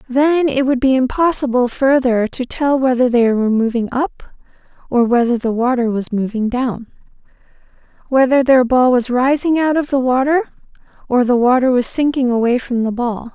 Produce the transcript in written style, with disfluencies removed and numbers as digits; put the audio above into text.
then it would be impossible further to tell whether they were moving up or whether the water was moving down. Whether their ball was rising out of the water or the water was sinking away from the ball.